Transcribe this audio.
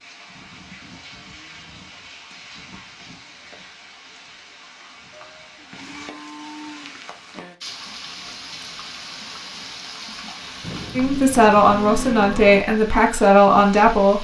The saddle on Rocinante and the pack saddle on Dapple